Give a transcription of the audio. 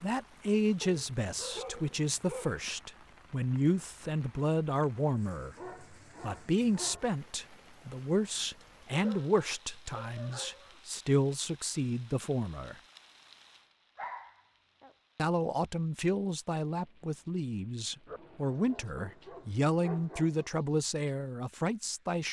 That age is best, which is the first, when youth and blood are warmer, but being spent, the worse and worst times still succeed the former. Sallow autumn fills thy lap with leaves, or winter, yelling through the troublous air, affrights thy